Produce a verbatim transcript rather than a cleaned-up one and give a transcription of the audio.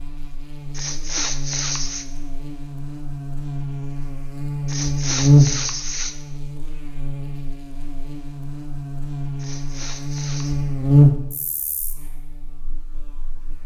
(no speech)